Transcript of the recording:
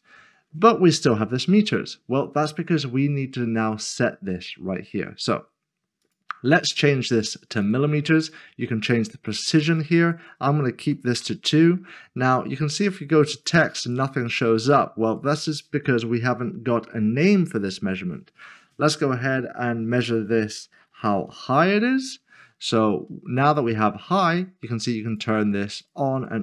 But we still have this meters. Well, that's because we need to now set this right here. So let's change this to millimeters. You can change the precision here. I'm going to keep this to 2. Now you can see if you go to text and nothing shows up. Well, that's just because we haven't got a name for this measurement. Let's go ahead and measure this, how high it is. So now that we have high, you can see you can turn this on and